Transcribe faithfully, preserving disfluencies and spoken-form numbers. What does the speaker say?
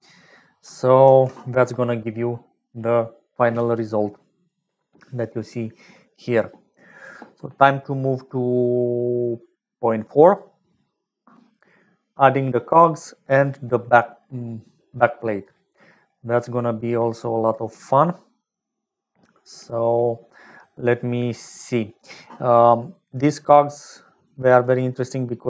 So that's gonna give you the final result that you see here. So time to move to point four, adding the cogs and the back back plate. That's gonna be also a lot of fun. So let me see. Um, these cogs, they are very interesting because